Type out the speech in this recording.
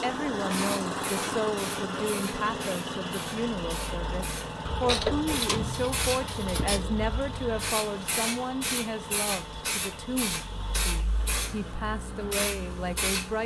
Everyone knows the soul-subduing pathos of the funeral service. For who is so fortunate as never to have followed someone he has loved to the tomb? He passed away like a bright